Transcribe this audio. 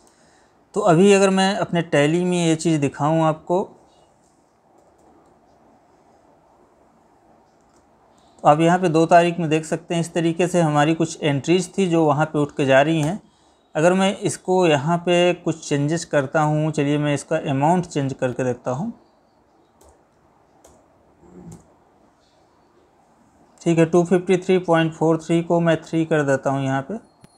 तो अभी अगर मैं अपने टैली में ये चीज़ दिखाऊं आपको, तो आप यहाँ पे 2 तारीख में देख सकते हैं इस तरीके से हमारी कुछ एंट्रीज़ थी जो वहाँ पे उठ के जा रही हैं। अगर मैं इसको यहाँ पे कुछ चेंजेस करता हूँ, चलिए मैं इसका अमाउंट चेंज करके देखता हूँ। ठीक है, 253.43 को मैं 3 कर देता हूँ यहाँ पे।